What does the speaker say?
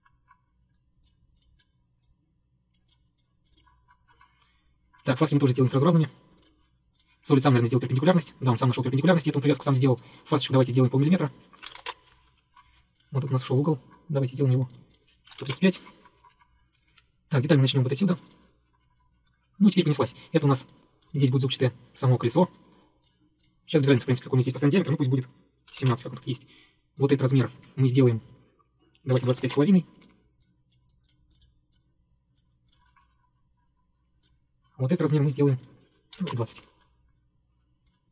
Так, фаски мы тоже сделаем сразу равными. С улиц сам, наверное, сделал перпендикулярность. Да, он сам нашел перпендикулярность, эту привязку сам сделал. Фасочку давайте сделаем полмиллиметра. Вот тут у нас ушел угол. Давайте сделаем его 135. Так, деталь мы начнем вот отсюда. Ну, теперь понеслась. Это у нас здесь будет зубчатое само колесо. Сейчас без разницы, в принципе, какой у меня здесь постоянный диаметр, ну пусть будет 17, как он тут есть. Вот этот размер мы сделаем, давайте 25,5. Вот этот размер мы сделаем 20.